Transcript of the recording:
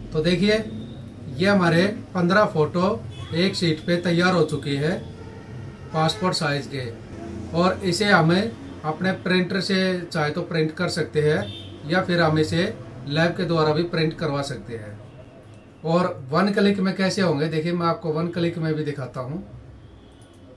तो देखिए ये हमारे 15 फोटो एक शीट पे तैयार हो चुकी है पासपोर्ट साइज के, और इसे हमें अपने प्रिंटर से चाहे तो प्रिंट कर सकते हैं या फिर हम इसे लैब के द्वारा भी प्रिंट करवा सकते हैं। और 1 क्लिक में कैसे होंगे देखिए मैं आपको 1 क्लिक में भी दिखाता हूँ।